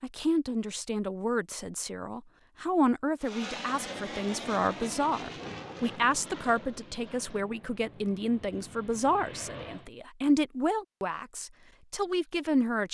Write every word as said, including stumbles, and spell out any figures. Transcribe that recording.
I can't understand a word, said Cyril. How on earth are we to ask for things for our bazaar? We asked the carpet to take us where we could get Indian things for bazaars, said Anthea. And it will wax till we've given her a